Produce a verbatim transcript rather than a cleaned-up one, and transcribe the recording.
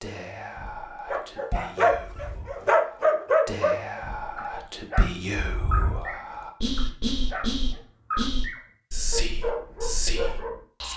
Dare to be you. Dare to be you. E, E, E, E. C, C.